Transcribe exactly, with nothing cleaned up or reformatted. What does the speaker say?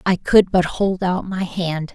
I could but hold out my hand